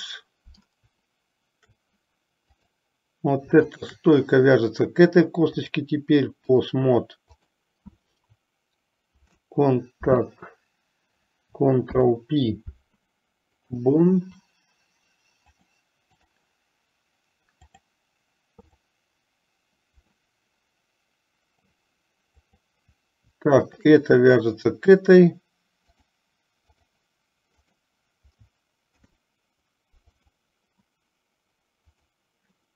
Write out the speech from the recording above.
Вот эта стойка вяжется к этой косточке теперь по смот. Контакт. Ctrl-P. Бум. Так, это вяжется к этой.